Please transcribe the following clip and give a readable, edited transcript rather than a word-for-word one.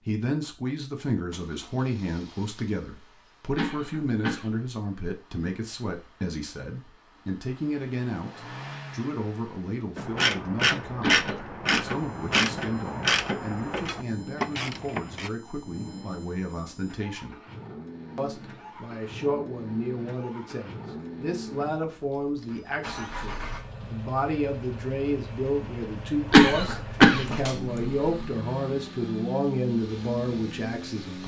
He then squeezed the fingers of his horny hand close together, put it for a few minutes under his armpit to make it sweat, as he said, and taking it again out, drew it over a ladle filled with melted caramel, some of which he skimmed off, and moved his hand backwards and forwards very quickly by way of ostentation. Crossed by a short one near one of its ends. This latter forms the axle tree. The body of the dray is built where the two cross, and the cattle are yoked or harnessed to the long end of the bar which acts as a